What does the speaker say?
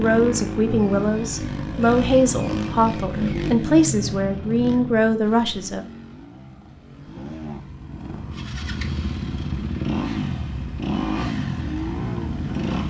rows of weeping willows, low hazel, hawthorn, and places where green grow the rushes of.